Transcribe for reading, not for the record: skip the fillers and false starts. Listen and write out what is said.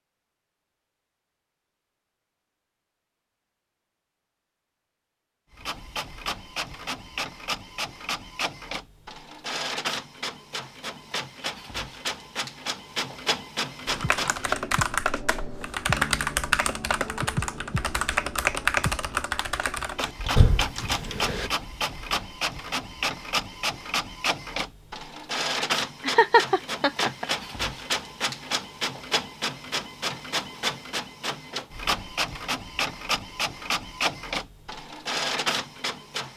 (no speech)